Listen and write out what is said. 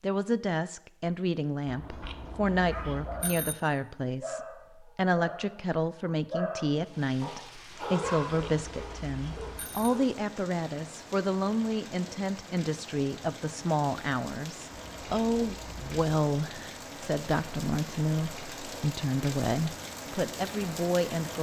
There was a desk and reading lamp for night work near the fireplace, an electric kettle for making tea at night, a silver biscuit tin, all the apparatus for the lonely, intent industry of the small hours. "Oh, well," said Dr. Martineau, and turned away. Put every boy and girl